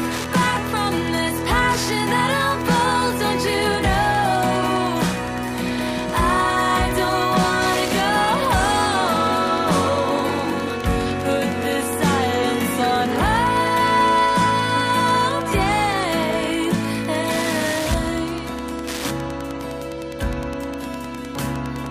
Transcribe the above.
(no speech)